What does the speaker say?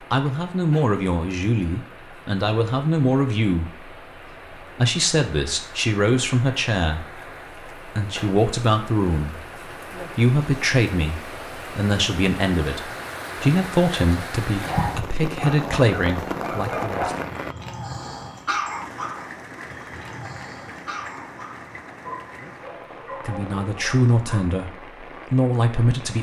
I will have no more of your Julie, and I will have no more of you." As she said this, she rose from her chair, and she walked about the room. "You have betrayed me, and there shall be an end of it." She had thought him to be a pig-headed Clavering like the rest of them. Can be neither true nor tender, nor will I permit it to be